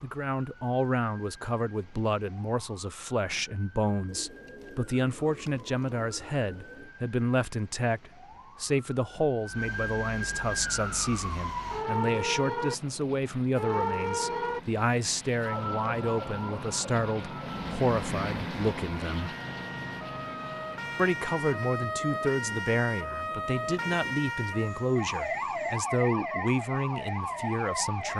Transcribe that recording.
The ground all round was covered with blood and morsels of flesh and bones, but the unfortunate Jemadar's head had been left intact, save for the holes made by the lion's tusks on seizing him, and lay a short distance away from the other remains, the eyes staring wide open with a startled, horrified look in them. Already covered more than 2/3 of the barrier, but they did not leap into the enclosure, as though wavering in the fear of some trap.